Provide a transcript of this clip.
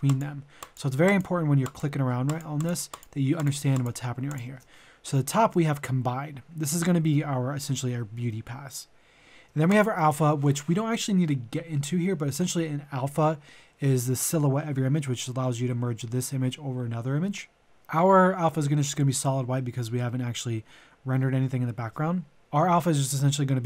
between them. So it's very important when you're clicking around right on this that you understand what's happening right here. So at the top we have combined. This is going to be our essentially our beauty pass. And then we have our alpha, which we don't actually need to get into here, but essentially an alpha is the silhouette of your image, which allows you to merge this image over another image. Our alpha is just going to be solid white because we haven't actually rendered anything in the background. Our alpha is just essentially going to